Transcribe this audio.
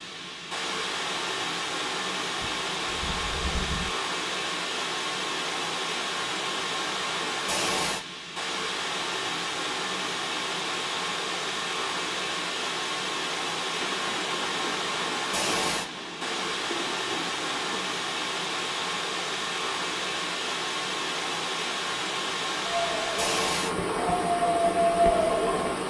(no speech)